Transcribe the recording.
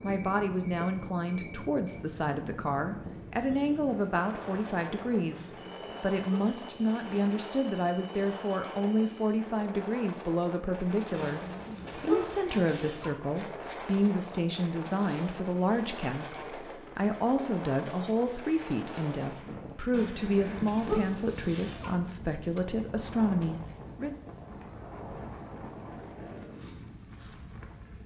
My body was now inclined towards the side of the car, at an angle of about 45 degrees, but it must not be understood that I was therefore only 45 degrees below the perpendicular. In the center of this circle, being the station designed for the large cask, I also dug a hole 3 feet in depth, proved to be a small pamphlet treatise on speculative astronomy,